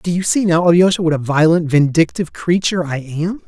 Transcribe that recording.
Do you see now, Alyosha, what a violent, vindictive creature I am?